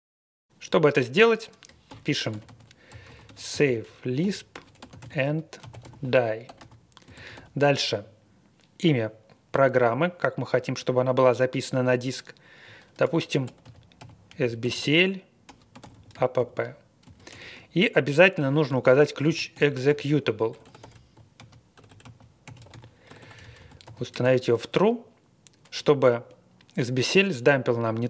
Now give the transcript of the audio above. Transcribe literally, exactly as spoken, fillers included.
Чтобы это сделать, пишем save lisp and die. Дальше имя программы, как мы хотим, чтобы она была записана на диск. Допустим, эс би си эль app. И обязательно нужно указать ключ executable. Установить его в true, чтобы эс би си эль сдампил нам не